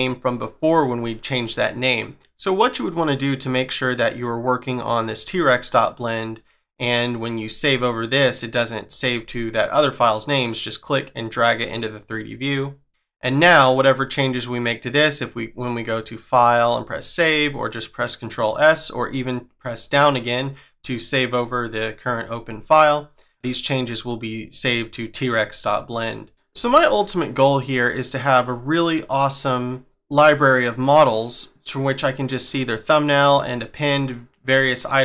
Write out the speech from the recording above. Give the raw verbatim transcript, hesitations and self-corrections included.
name from before when we changed that name. So what you would want to do to make sure that you're working on this T-Rex.blend, and when you save over this, it doesn't save to that other file's names, just click and drag it into the three D view. And now whatever changes we make to this, if we when we go to File and press Save, or just press Control S, or even press down again to save over the current open file, these changes will be saved to T-Rex.blend. So my ultimate goal here is to have a really awesome library of models from which I can just see their thumbnail and append various items